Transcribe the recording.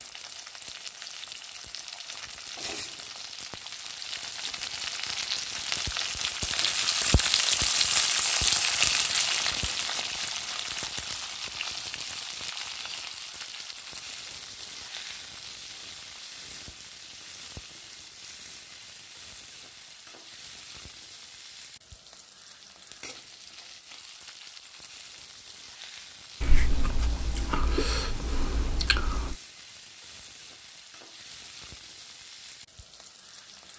(no speech)